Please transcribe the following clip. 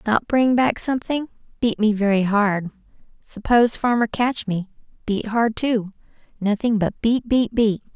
Not bring back something? Beat me very hard. Suppose farmer catch me. Beat hard too. Nothing but beat, beat, beat.